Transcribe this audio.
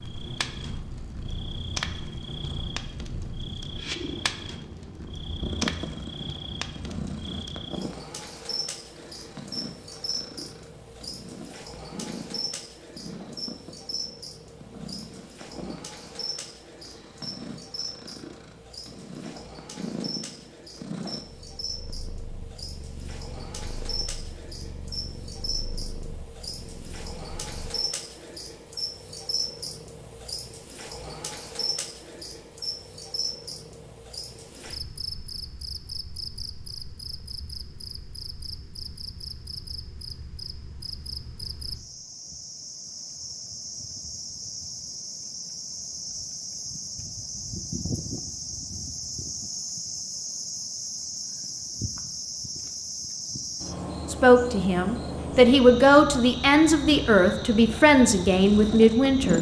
Spoke to him that he would go to the ends of the earth to be friends again with Midwinter.